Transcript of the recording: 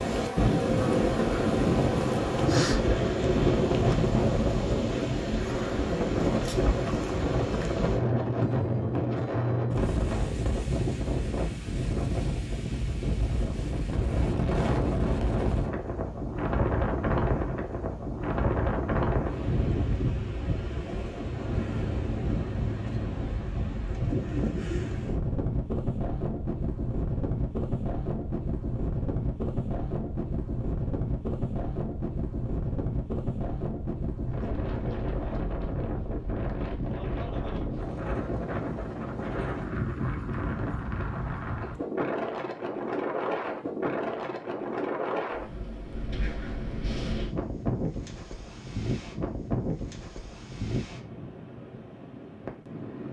(no speech)